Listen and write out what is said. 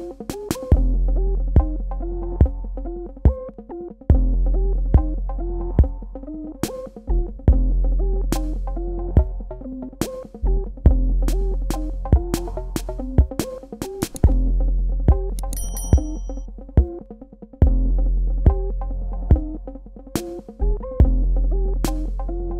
(no speech)